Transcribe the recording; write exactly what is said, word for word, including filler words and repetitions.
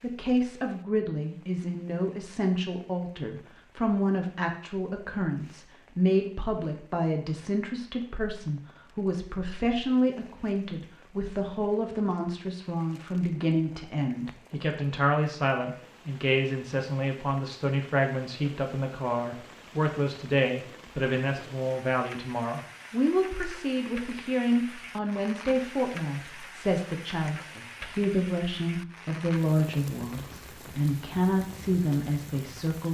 The case of Gridley is in no essential altered from one of actual occurrence, made public by a disinterested person who was professionally acquainted with the whole of the monstrous wrong from beginning to end. He kept entirely silent, and gazed incessantly upon the stony fragments heaped up in the car, worthless today, but of inestimable value tomorrow. We will proceed with the hearing on Wednesday fortnight, says the chancellor. Hear the rushing of the larger walls, and cannot see them as they circle